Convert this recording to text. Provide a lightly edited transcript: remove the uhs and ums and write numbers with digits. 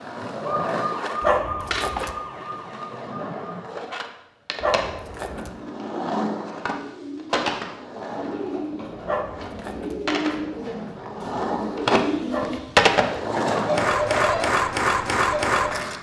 (no speech)